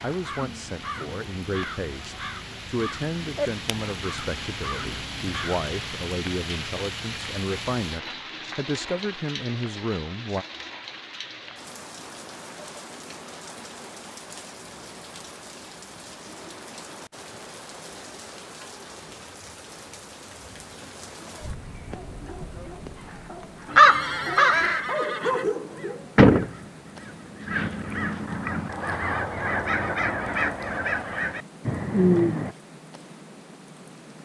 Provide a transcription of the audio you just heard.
I was once sent for, in great haste, to attend a gentleman of respectability, whose wife, a lady of intelligence and refinement, had discovered him in his room while